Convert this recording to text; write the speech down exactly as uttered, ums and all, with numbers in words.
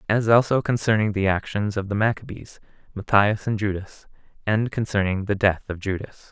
as also concerning the actions of the Maccabees, Matthias and Judas, and concerning the death of Judas.